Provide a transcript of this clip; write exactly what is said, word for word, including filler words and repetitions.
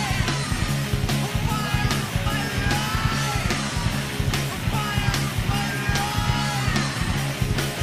(no speech)